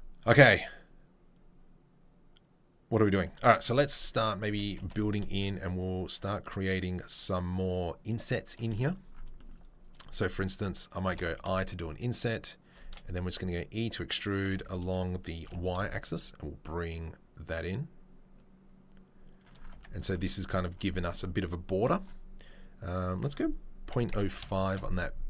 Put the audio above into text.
Okay. What are we doing? All right, so let's start maybe building in, and we'll start creating some more insets in here. So for instance, I might go I to do an inset, and then we're just going to go E to extrude along the Y axis, and we'll bring that in. And so this has kind of given us a bit of a border. Let's go 0.05 on that